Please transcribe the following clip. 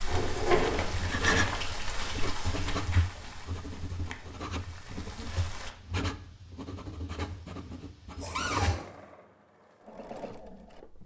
(no speech)